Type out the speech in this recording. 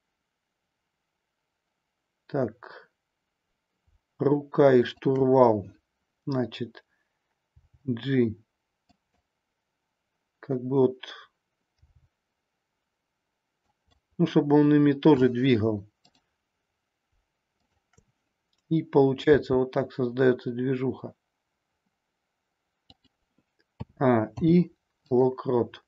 Так, рука и штурвал, значит, G, как бы вот, ну, чтобы он ими тоже двигал. И получается вот так создается движуха. И локрот.